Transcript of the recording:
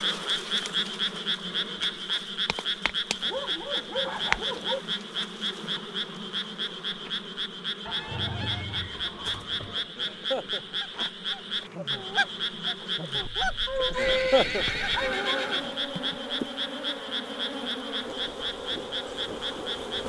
(no speech)